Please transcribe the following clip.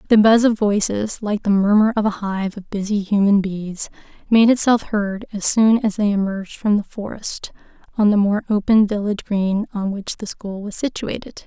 The buzz of voices, like the murmur of a hive of busy human bees, made itself heard as soon as they emerged from the forest on the more open village green on which the school was situated.